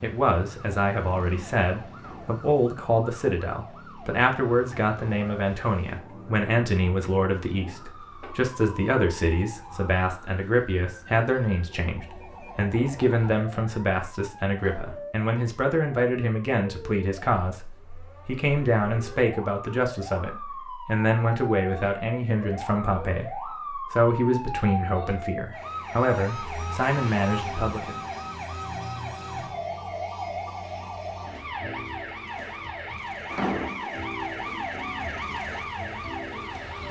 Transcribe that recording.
It was, as I have already said, of old called the Citadel, but afterwards got the name of Antonia, when Antony was lord of the East, just as the other cities, Sebaste and Agrippius, had their names changed, and these given them from Sebastus and Agrippa. And when his brother invited him again to plead his cause, he came down and spake about the justice of it, and then went away without any hindrance from Pompey. So he was between hope and fear. However, Simon managed the public affairs.